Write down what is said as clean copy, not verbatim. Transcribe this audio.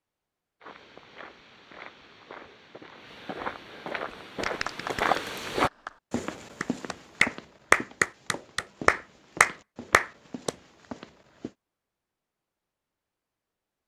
(no speech)